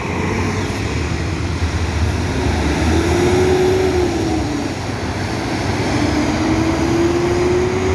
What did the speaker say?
(no speech)